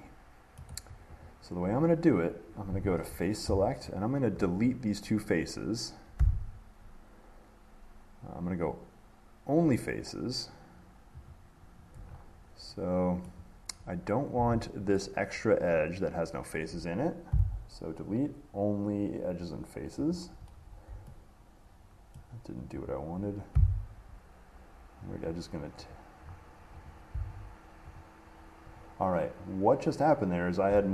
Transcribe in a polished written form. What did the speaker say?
So the way I'm going to do it, I'm going to go to face select, and I'm going to delete these two faces. I'm going to go only faces. So I don't want this extra edge that has no faces in it. So delete only edges and faces. That didn't do what I wanted. Weird edge is going to... All right, what just happened there is I had